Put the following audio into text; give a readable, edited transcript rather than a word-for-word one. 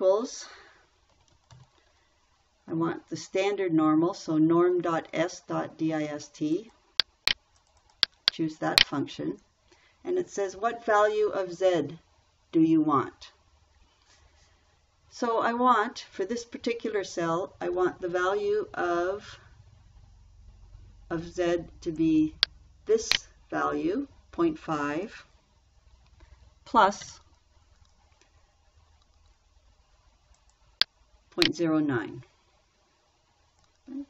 equals, I want the standard normal, so norm.s.dist. Choose that function. And it says, what value of z do you want? So I want, for this particular cell, I want the value of z to be this value, 0.5, plus 0.09.